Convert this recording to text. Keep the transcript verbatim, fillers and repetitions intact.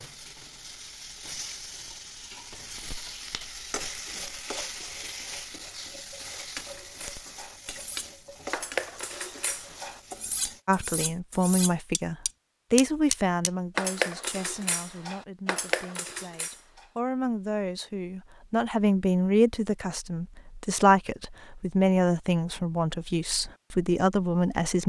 Craftily in forming my figure. These will be found among those whose chests and arms will not admit of being displayed, or among those who, not having been reared to the custom, dislike it, with many other things from want of use, with the other woman as his